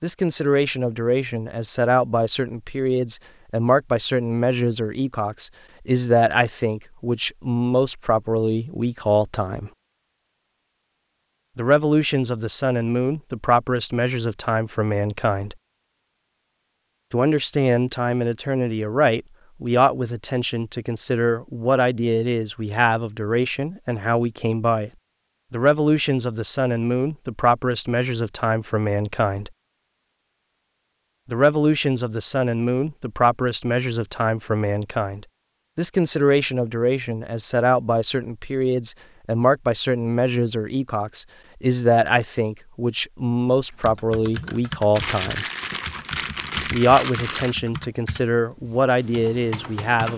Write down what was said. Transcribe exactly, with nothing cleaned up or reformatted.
This consideration of duration, as set out by certain periods and marked by certain measures or epochs, is that, I think, which most properly we call time. The revolutions of the sun and moon, the properest measures of time for mankind. To understand time and eternity aright, we ought with attention to consider what idea it is we have of duration and how we came by it. The revolutions of the sun and moon, the properest measures of time for mankind. The revolutions of the sun and moon, the properest measures of time for mankind. This consideration of duration, as set out by certain periods and marked by certain measures or epochs, is that, I think, which most properly we call time. We ought with attention to consider what idea it is we have